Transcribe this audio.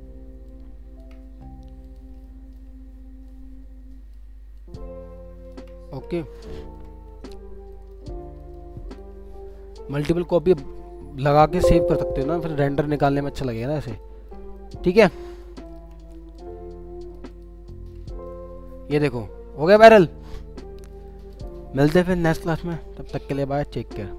Okay, multiple copy लगा के save कर सकते हो ना, फिर रेंडर निकालने में अच्छा लगेगा ना ऐसे। ठीक है, ये देखो हो गया वायरल। मिलते हैं फिर नेक्स्ट क्लास में, तब तक के लिए बाय, टेक केयर।